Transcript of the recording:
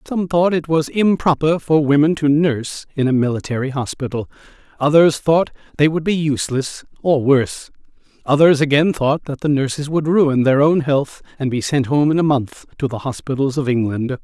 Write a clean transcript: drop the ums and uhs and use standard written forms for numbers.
Some thought it was improper for women to nurse in a military hospital. Others thought they would be useless, or worse. Others again thought that the nurses would ruin their own health and be sent home in a month to the hospitals of England.